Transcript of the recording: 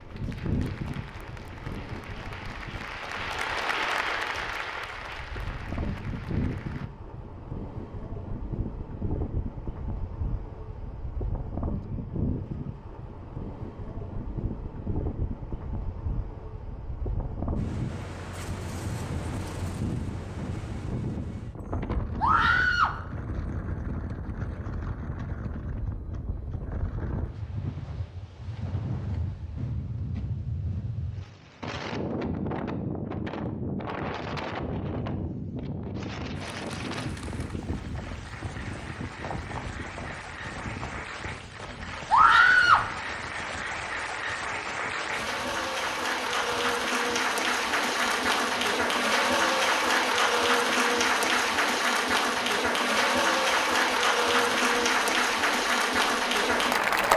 (no speech)